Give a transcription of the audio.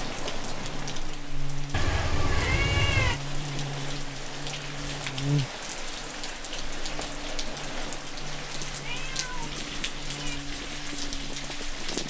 (no speech)